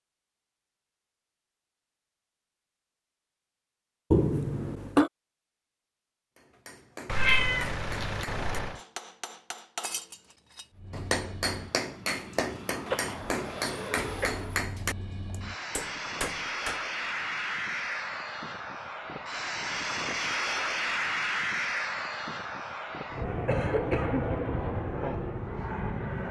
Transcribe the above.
(no speech)